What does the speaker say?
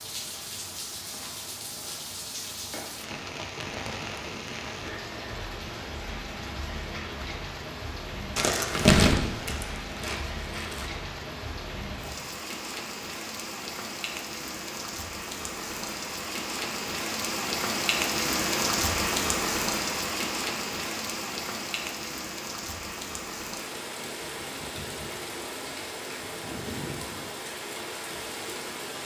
(no speech)